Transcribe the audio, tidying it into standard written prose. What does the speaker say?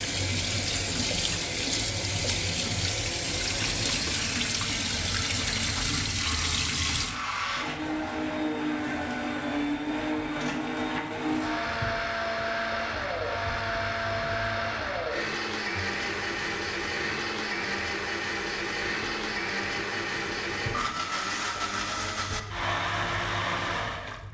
(no speech)